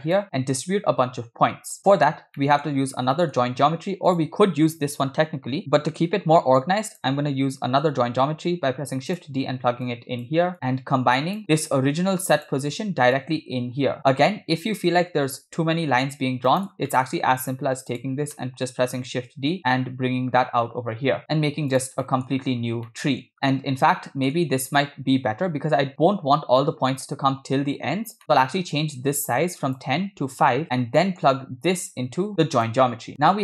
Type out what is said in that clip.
here and distribute a bunch of points. For that, we have to use another join geometry, or we could use this one technically, but to keep it more organized, I'm going to use another join geometry by pressing Shift D and plugging it in here and combining this original set position directly in here. Again, if you feel like there's too many lines being drawn, it's actually as simple as taking this and just pressing Shift D and bringing that out over here and making just a completely new tree. And in fact, maybe this might be better because I won't want all the points to come till the ends. So I'll actually change this size from 10 to 5 and then plug this into the join geometry. Now we